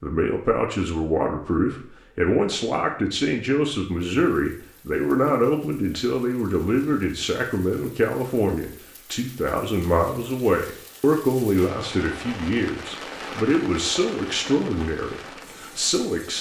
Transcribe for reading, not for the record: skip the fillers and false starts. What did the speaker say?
The mail pouches were waterproof, and once locked at St. Joseph, Missouri, they were not opened until they were delivered in Sacramento, California, 2,000 miles away. Work only lasted a few years, but it was so extraordinary, so exciting.